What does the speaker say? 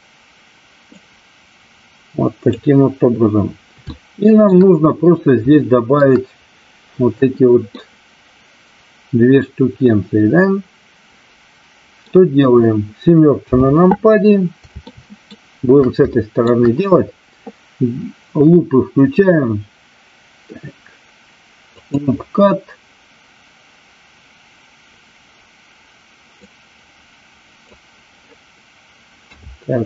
Вот таким вот образом. И нам нужно просто здесь добавить вот эти вот две штукенции, да? Что делаем? Семерка на нампаде. Будем с этой стороны делать. Лупы включаем. Лупкат. Так,